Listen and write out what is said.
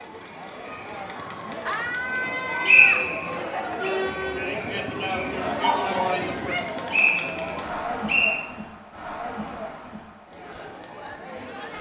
Good line to press.